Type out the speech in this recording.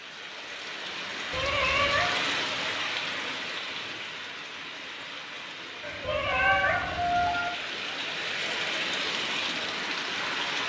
(no speech)